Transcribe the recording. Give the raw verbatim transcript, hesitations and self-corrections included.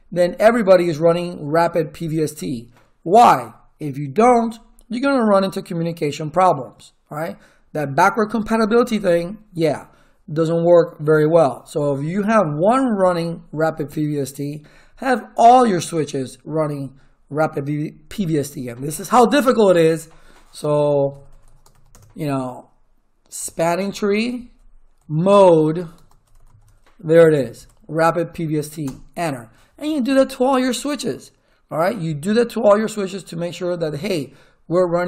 then everybody is running rapid P V S T. Why? If you don't, you're going to run into communication problems, right? That backward compatibility thing, yeah, doesn't work very well. So if you have one running rapid P V S T, have all your switches running rapid P V S T. And this is how difficult it is. So, you know, spanning tree, mode, there it is, rapid P V S T, enter. And you do that to all your switches, all right? You do that to all your switches to make sure that, hey, we're running